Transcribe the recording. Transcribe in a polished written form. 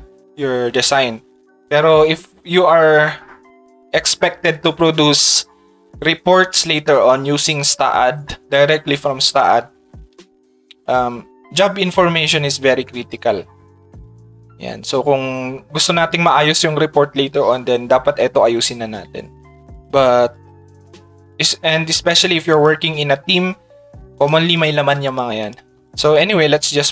your design. Pero if you are expected to produce reports later on using STAAD, directly from STAAD, job information is very critical. Yan. So kung gusto nating maayos yung report later on, then dapat ito ayusin na natin. But and especially if you're working in a team, commonly may laman yung mga yan. So anyway, let's just